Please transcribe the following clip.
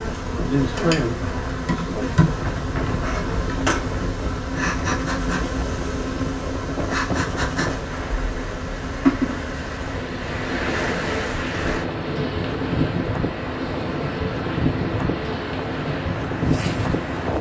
Didn't spray them.